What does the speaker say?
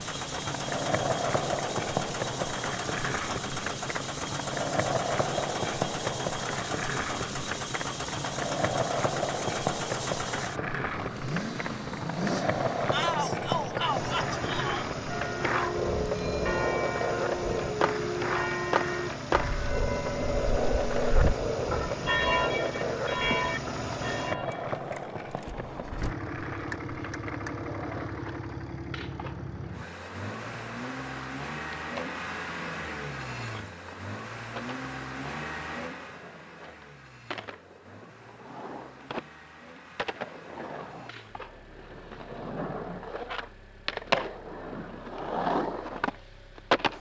(no speech)